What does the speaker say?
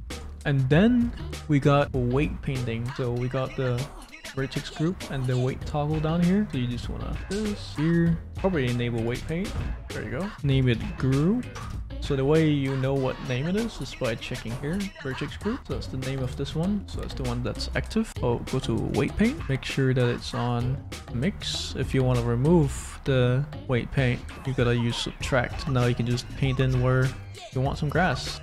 And then we got a weight painting. So we got the vertex group and the weight toggle down here. So you just wanna this here, probably enable weight paint. There you go. Name it group. So the way you know what name it is by checking here, vertex group. So that's the name of this one. So that's the one that's active. Oh, go to weight paint. Make sure that it's on mix. If you want to remove the weight paint, you gotta use subtract. Now you can just paint in where you want some grass.